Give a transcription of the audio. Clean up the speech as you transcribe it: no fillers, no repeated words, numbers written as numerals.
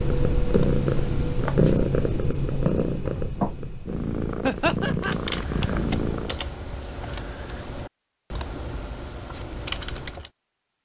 (no speech)